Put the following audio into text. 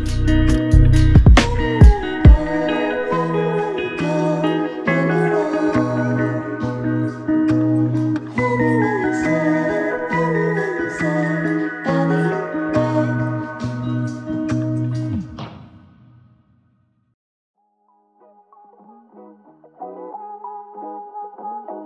(no speech)